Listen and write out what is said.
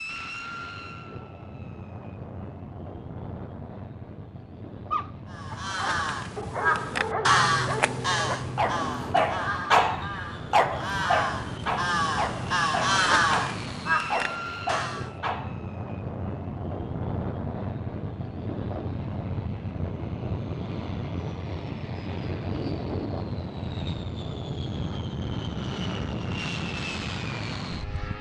(no speech)